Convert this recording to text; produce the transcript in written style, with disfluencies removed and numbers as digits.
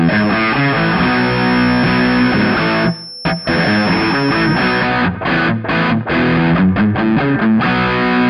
(no speech)